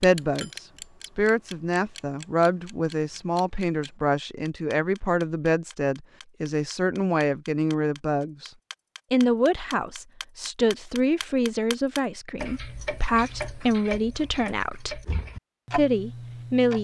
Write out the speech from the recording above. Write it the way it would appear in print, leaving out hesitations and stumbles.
Bedbugs. Spirits of naphtha rubbed with a small painter's brush into every part of the bedstead is a certain way of getting rid of bugs. In the wood house stood 3 freezers of ice cream, packed and ready to turn out. Kitty, Millie,